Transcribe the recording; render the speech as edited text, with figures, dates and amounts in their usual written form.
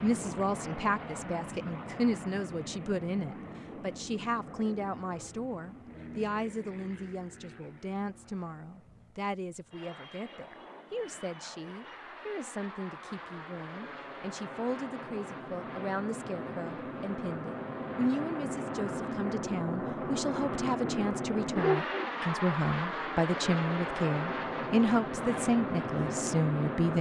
Mrs. Ralston packed this basket, and goodness knows what she put in it. But she half cleaned out my store. The eyes of the Lindsay youngsters will dance tomorrow. That is, if we ever get there. Here, said she, here is something to keep you warm. And she folded the crazy quilt around the scarecrow and pinned it. When you and Mrs. Joseph come to town, we shall hope to have a chance to return it, since we're hung by the chimney with care, in hopes that St. Nicholas soon would be there.